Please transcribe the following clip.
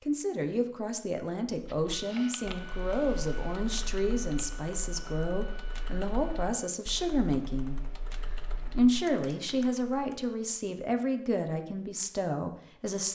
Consider you have crossed the Atlantic Ocean, seen groves of orange trees and spices grow, and the whole process of sugar making. And surely she has a right to receive every good I can bestow as a